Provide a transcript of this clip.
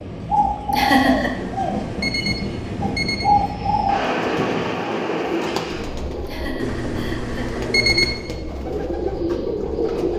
(no speech)